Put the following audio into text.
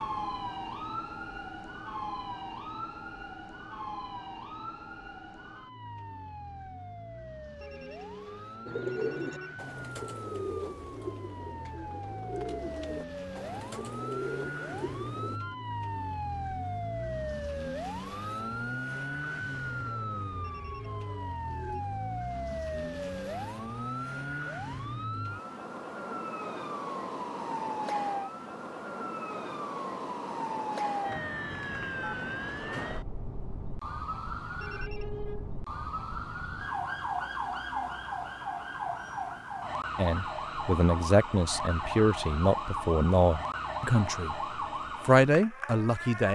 And with an exactness and purity not before known. Country. Friday, a lucky day.